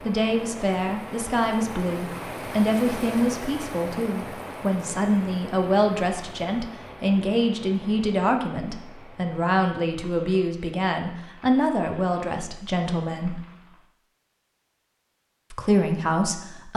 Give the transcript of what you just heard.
The day was fair, the sky was blue, and everything was peaceful too, when suddenly a well-dressed gent engaged in heated argument, and roundly to abuse began another well-dressed gentleman. Clearing House,